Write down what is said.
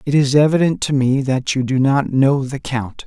It is evident to me that you do not know the Count.